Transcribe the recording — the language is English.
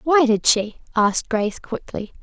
Why did she? Asked Grace quickly.